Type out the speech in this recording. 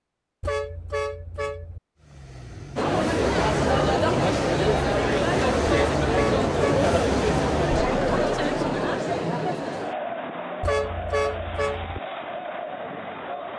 (no speech)